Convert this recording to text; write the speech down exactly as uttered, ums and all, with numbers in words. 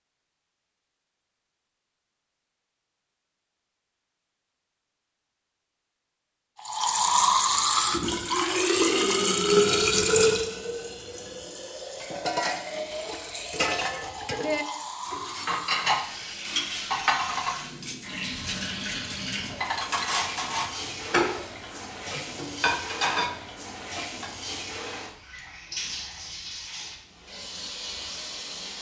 Yeah.